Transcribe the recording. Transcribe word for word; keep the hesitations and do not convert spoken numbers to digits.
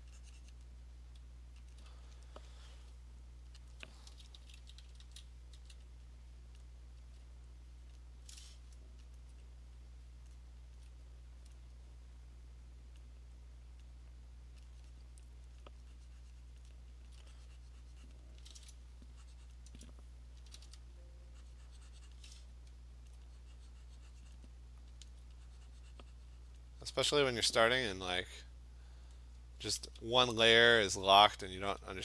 Especially when you're starting and like just one layer is locked and you don't understand